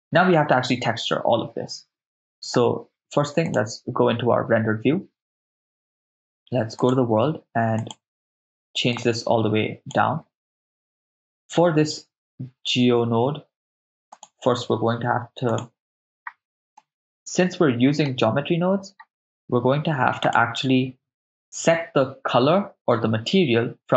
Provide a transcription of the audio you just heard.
Now we have to actually texture all of this. So first thing, let's go into our rendered view. Let's go to the world and change this all the way down. For this geo node, first we're going to have to, since we're using geometry nodes, we're going to have to actually set the color or the material from